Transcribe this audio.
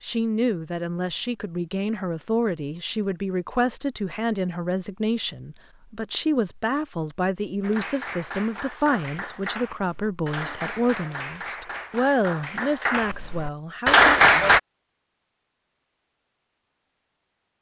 She knew that unless she could regain her authority she would be requested to hand in her resignation, but she was baffled by the elusive system of defiance which the Cropper boys had organized. "Well, Miss Maxwell, how